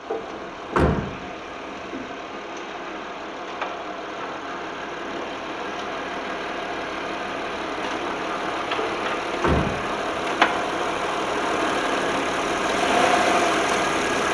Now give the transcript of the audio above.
(no speech)